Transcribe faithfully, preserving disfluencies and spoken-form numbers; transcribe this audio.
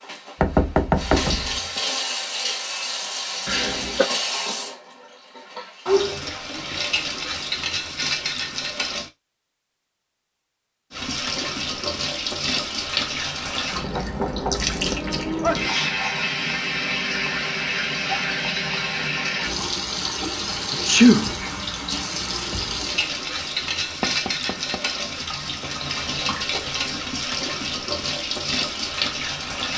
Shoo!